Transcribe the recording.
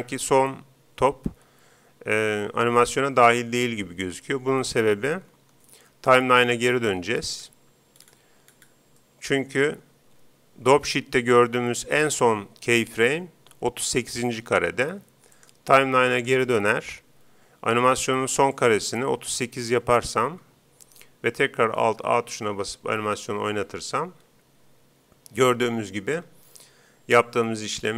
Sanki son top animasyona dahil değil gibi gözüküyor. Bunun sebebi timeline'a geri döneceğiz. Çünkü Dope Sheet'te gördüğümüz en son keyframe 38. karede. Timeline'a geri döner. Animasyonun son karesini 38 yaparsam ve tekrar Alt A tuşuna basıp animasyonu oynatırsam gördüğümüz gibi yaptığımız işlemi